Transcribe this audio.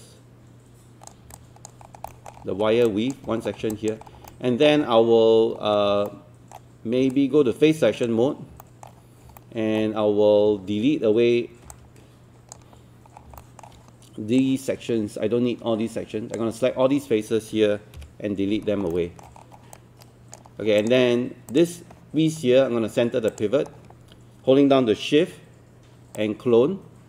the wire weave, one section here, and then I will maybe go to phase selection mode, and I will delete away these sections. I don't need all these sections. I'm going to select all these faces here and delete them away. Okay, and then this piece here, I'm going to center the pivot, holding down the shift and clone,